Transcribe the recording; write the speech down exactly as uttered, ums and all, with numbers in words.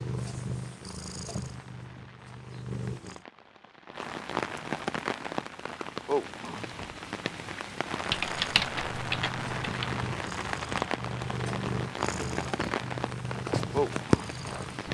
Oh. Oh.